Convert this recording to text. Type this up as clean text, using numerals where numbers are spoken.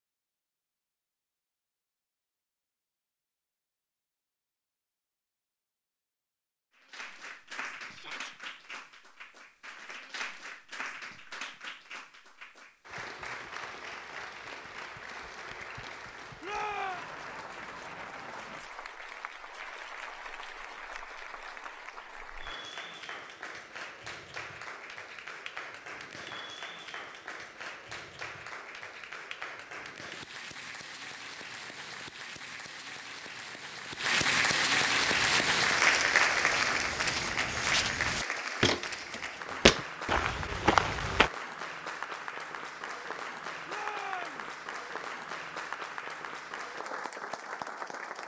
(no speech)